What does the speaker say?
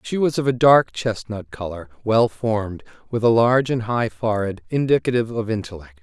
She was of a dark chestnut color, well-formed, with a large and high forehead, indicative of intellect.